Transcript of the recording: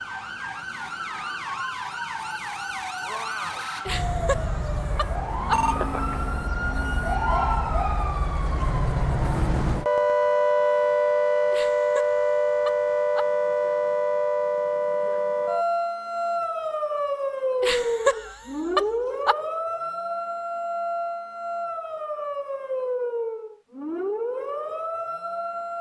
(no speech)